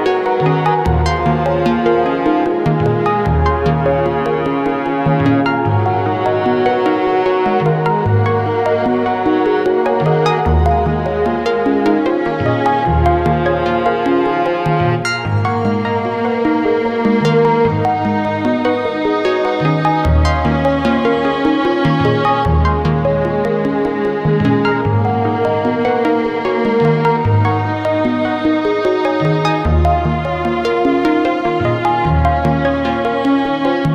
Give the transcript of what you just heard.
(no speech)